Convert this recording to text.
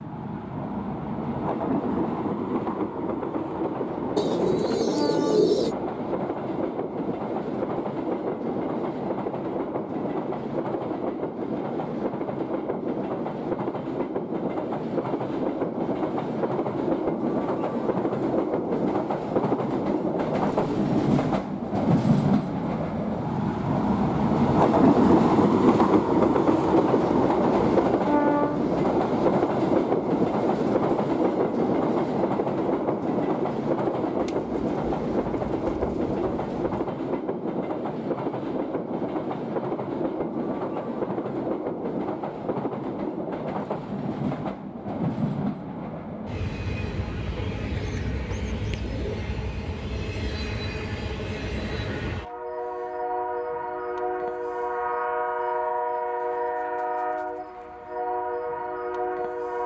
(no speech)